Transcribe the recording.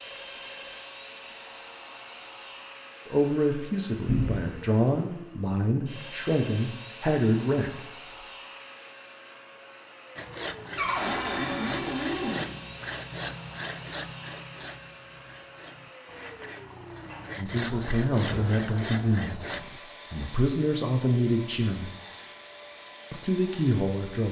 Over effusively by a drawn, lined, shrunken, haggard wreck. Fences were put out to let them in, and the prisoners often needed cheering. Up through the keyhole after a